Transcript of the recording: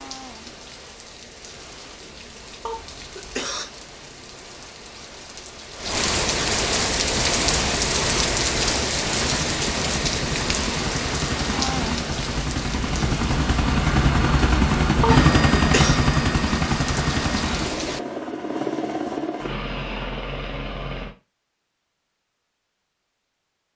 (no speech)